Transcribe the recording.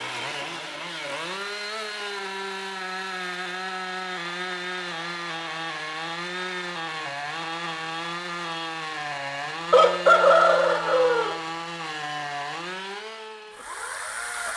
(no speech)